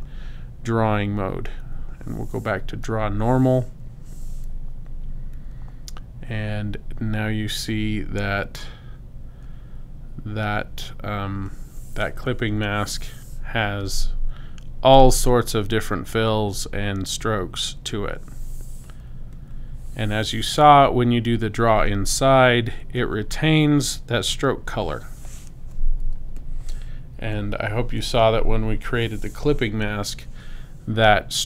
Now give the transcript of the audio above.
drawing mode. And we'll go back to draw normal. And now you see that that clipping mask has all sorts of different fills and strokes to it. And as you saw, when you do the draw inside, it retains that stroke color. And I hope you saw that when we created the clipping mask, that